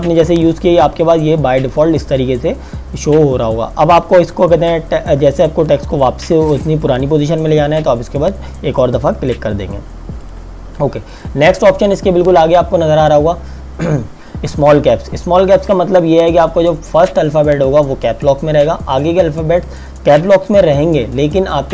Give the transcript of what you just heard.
आपने जैसे यूज़ किया आपके पास ये बाय डिफ़ॉल्ट इस तरीके से शो हो रहा होगा। अब आपको इसको कहते हैं जैसे आपको टेक्स्ट को वापस से उतनी पुरानी पोजीशन में ले जाना है तो आप इसके बाद एक और दफ़ा क्लिक कर देंगे। ओके, नेक्स्ट ऑप्शन इसके बिल्कुल आगे आपको नज़र आ रहा होगा स्मॉल कैप्स। स्मॉल कैप्स का मतलब ये है कि आपको जो फर्स्ट अल्फ़ाबेट होगा वो कैप लॉक में रहेगा, आगे के अल्फ़ाबेट कैप लॉक्स में रहेंगे लेकिन आपके